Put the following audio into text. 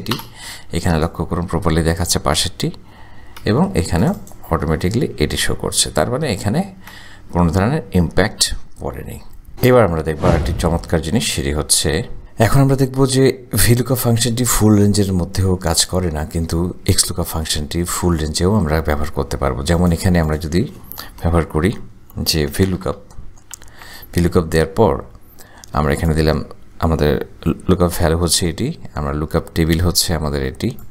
এটি এখানে লক্ষ্য করুন প্রপারলি দেখাচ্ছে পাশেরটি এবং এখানেও অটোমেটিকলি এটি শো করছে, তার মানে এখানে কোনো ধরনের ইম্প্যাক্ট পড়েনি। এবার আমরা দেখব আরেকটি চমৎকার জিনিস, সেটি হচ্ছে এখন আমরা দেখব যে ভিলুকআপ ফাংশনটি ফুল রেঞ্জের মধ্যেও কাজ করে না, কিন্তু এক্সলুকআপ ফাংশনটি ফুল রেঞ্জেও আমরা ব্যবহার করতে পারবো। যেমন এখানে আমরা যদি ব্যবহার করি যে ভিলুকআপ দেওয়ার পর আমরা এখানে দিলাম আমাদের লুকআপ ভ্যালু হচ্ছে এটি, আমরা লুকআপ টেবিল হচ্ছে আমাদের এটি,